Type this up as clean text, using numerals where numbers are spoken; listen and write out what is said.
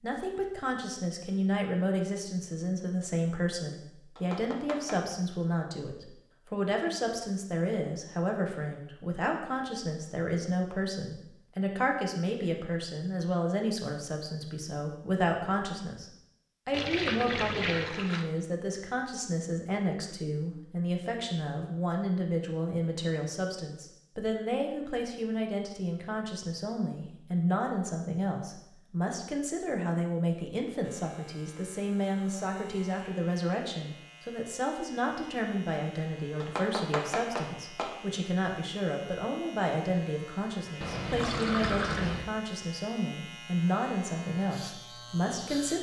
Nothing but consciousness can unite remote existences into the same person. The identity of substance will not do it. For whatever substance there is, however framed, without consciousness there is no person. And a carcass may be a person, as well as any sort of substance be so, without consciousness. I agree the more probable opinion is that this consciousness is annexed to, and the affection of, one individual immaterial substance. But then they who place human identity in consciousness only, and not in something else, must consider how they will make the infant Socrates the same man as Socrates after the resurrection, so that self is not determined by identity or diversity of substance, which he cannot be sure of, but only by identity of consciousness. Place human identity in consciousness only, and not in something else, must consider